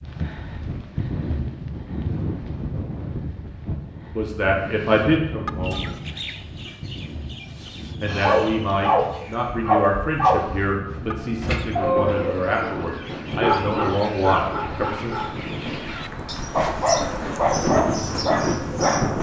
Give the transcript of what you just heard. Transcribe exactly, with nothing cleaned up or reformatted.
was that if I did come home and that we might not renew our friendship here, but see something with one another afterward. I have known a long while. Ever since